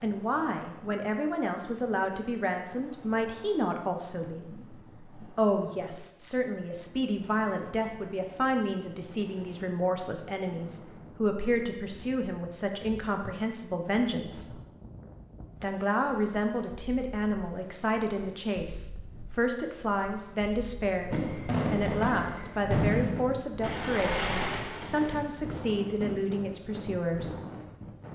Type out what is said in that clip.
And why, when everyone else was allowed to be ransomed, might he not also be? Oh yes, certainly a speedy, violent death would be a fine means of deceiving these remorseless enemies, who appeared to pursue him with such incomprehensible vengeance. Danglars resembled a timid animal excited in the chase. First it flies, then despairs, and at last, by the very force of desperation, sometimes succeeds in eluding its pursuers.